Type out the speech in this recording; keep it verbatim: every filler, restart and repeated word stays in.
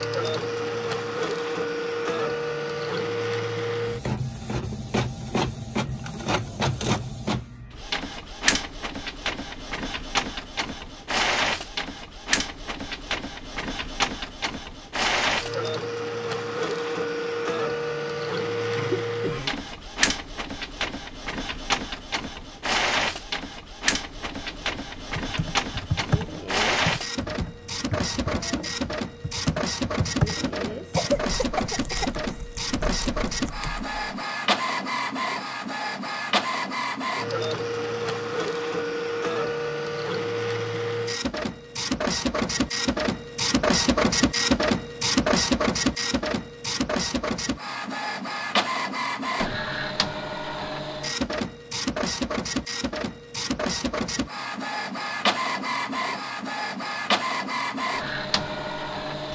(no speech)